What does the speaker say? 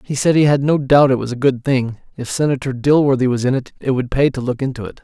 He said he had no doubt it was a good thing. If Senator Dilworthy was in it, it would pay to look into it.